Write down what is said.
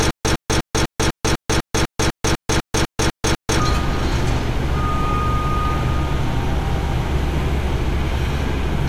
(no speech)